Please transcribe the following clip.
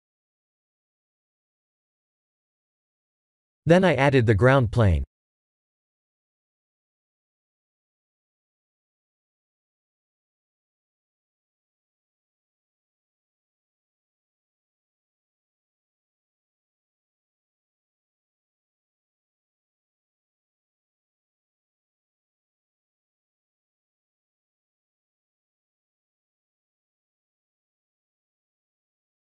Then I added the ground plane.